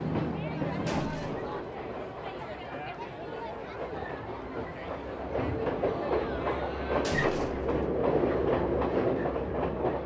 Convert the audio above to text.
(no speech)